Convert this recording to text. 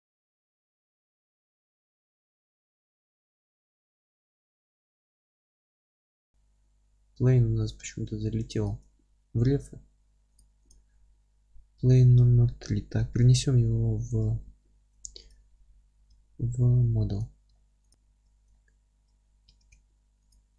Плейн у нас почему-то залетел в рефы. Плейн 003. Так, принесем его в модул.